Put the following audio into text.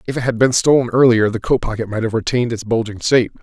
If it had been stolen earlier, the coat pocket might have retained its bulging shape.